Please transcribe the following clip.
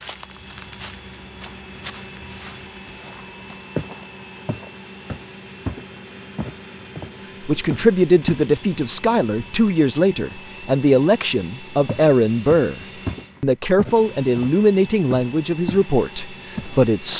which contributed to the defeat of Schuyler 2 years later and the election of Aaron Burr. In the careful and illuminating language of his report, but it's